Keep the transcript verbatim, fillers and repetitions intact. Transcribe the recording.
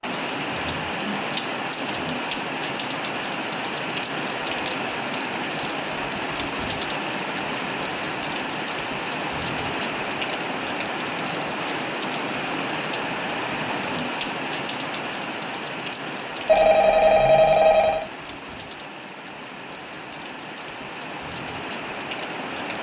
(no speech)